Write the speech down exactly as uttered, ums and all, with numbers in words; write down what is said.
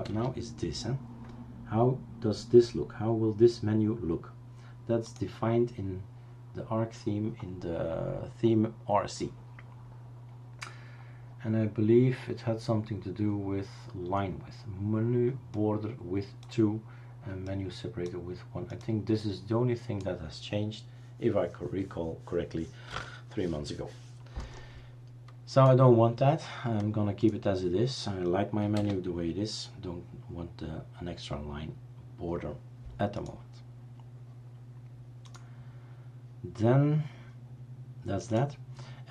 now is this. Huh? How does this look? How will this menu look? That's defined in the arc theme in the theme R C. And I believe it had something to do with line width, menu border width two, and menu separator width one. I think this is the only thing that has changed, if I could recall correctly, three months ago. So I don't want that. I'm gonna keep it as it is. I like my menu the way it is. Don't want uh, an extra line border at the moment. Then that's that.